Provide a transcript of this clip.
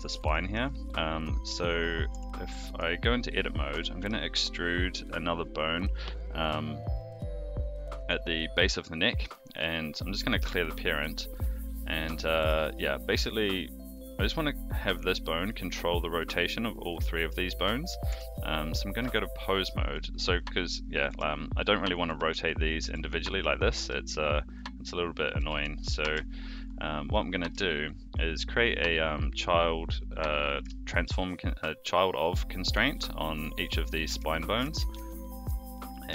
the spine here. So if I go into edit mode, I'm going to extrude another bone at the base of the neck, and I'm just going to clear the parent. And yeah, basically I just want to have this bone control the rotation of all three of these bones. So I'm going to go to pose mode. So because yeah, I don't really want to rotate these individually like this. It's a little bit annoying. So what I'm going to do is create a child of constraint on each of these spine bones.